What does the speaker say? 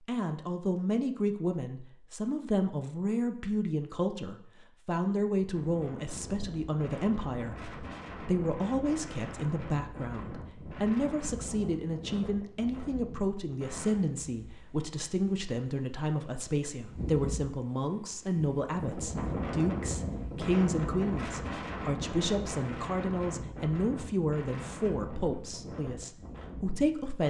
And although many Greek women, some of them of rare beauty and culture, found their way to Rome, especially under the Empire, they were always kept in the background and never succeeded in achieving anything approaching the ascendancy which distinguished them during the time of Aspasia. They were simple monks and noble abbots, dukes, kings and queens, archbishops and cardinals, and no fewer than 4 popes, who take offense